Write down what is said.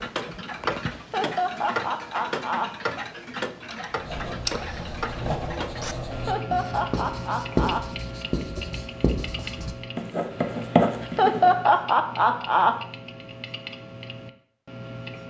(no speech)